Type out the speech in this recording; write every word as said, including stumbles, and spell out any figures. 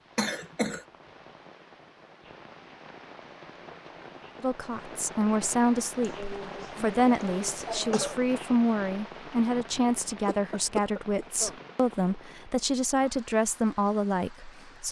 little cots and were sound asleep, for then at least she was free from worry and had a chance to gather her scattered wits, all of them, that she decided to dress them all alike,